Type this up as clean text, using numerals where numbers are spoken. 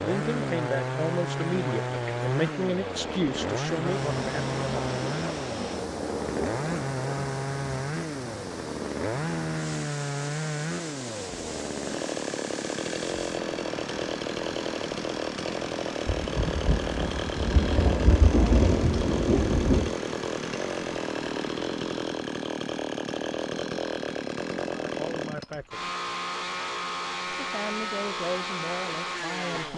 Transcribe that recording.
Lincoln came back almost immediately, and making an excuse to show me what had happened. All of my faculty. The family day goes more or less by